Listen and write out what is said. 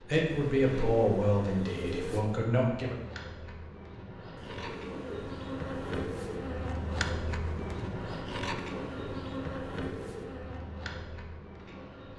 It would be a poor world indeed if one could not give it.